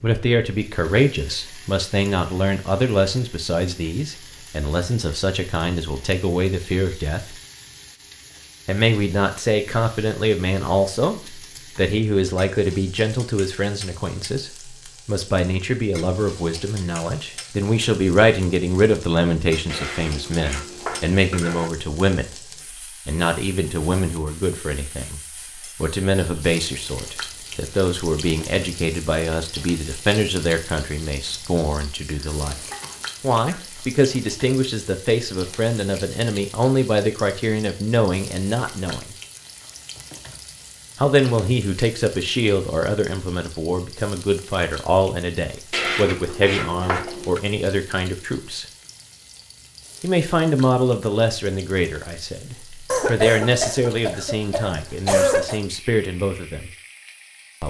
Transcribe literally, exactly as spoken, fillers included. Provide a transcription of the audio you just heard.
But if they are to be courageous, must they not learn other lessons besides these, and lessons of such a kind as will take away the fear of death? And may we not say confidently of man also, that he who is likely to be gentle to his friends and acquaintances must by nature be a lover of wisdom and knowledge? Then we shall be right in getting rid of the lamentations of famous men, and making them over to women, and not even to women who are good for anything, or to men of a baser sort, that those who are being educated by us to be the defenders of their country may scorn to do the like. Why? Because he distinguishes the face of a friend and of an enemy only by the criterion of knowing and not knowing. How then will he who takes up a shield or other implement of war become a good fighter all in a day, whether with heavy armed or any other kind of troops? You may find a model of the lesser and the greater, I said, for they are necessarily of the same type, and there is the same spirit in both of them.